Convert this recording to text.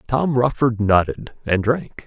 Tom Rufford nodded and drank.